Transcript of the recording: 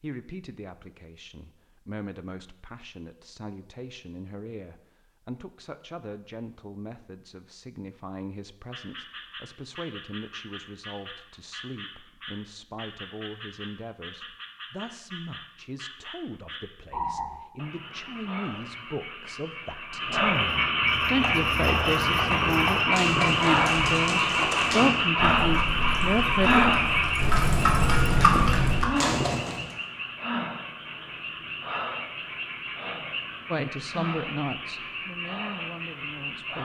He repeated the application, murmured a most passionate salutation in her ear, and took such other gentle methods of signifying his presence as persuaded him that she was resolved to sleep in spite of all his endeavours. Thus much is told of the place in the Chinese books of that time. Don't be afraid, Bessie, said Margaret, laying her hand on George. Welcome to you. You're pretty. Way to slumber at nights.